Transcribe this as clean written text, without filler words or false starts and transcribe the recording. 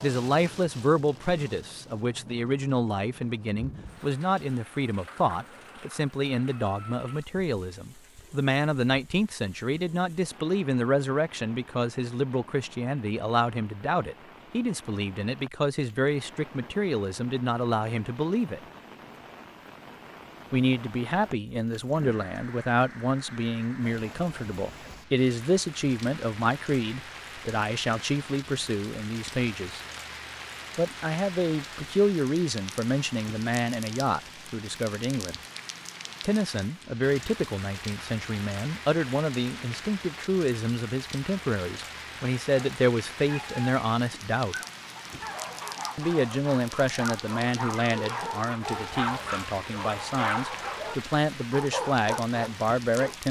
It is a lifeless verbal prejudice of which the original life and beginning was not in the freedom of thought, but simply in the dogma of materialism. The man of the 19th century did not disbelieve in the resurrection because his liberal Christianity allowed him to doubt it. He disbelieved in it because his very strict materialism did not allow him to believe it. We need to be happy in this wonderland without once being merely comfortable. It is this achievement of my creed that I shall chiefly pursue in these pages. But I have a peculiar reason for mentioning the man in a yacht who discovered England. Tennyson, a very typical 19th century man, uttered one of the instinctive truisms of his contemporaries when he said that there was faith in their honest doubt. It would be a general impression that the man who landed, armed to the teeth and talking by signs, to plant the British flag on that barbaric